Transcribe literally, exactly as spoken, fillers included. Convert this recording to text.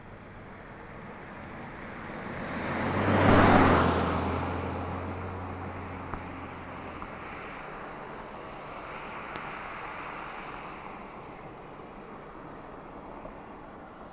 (no speech)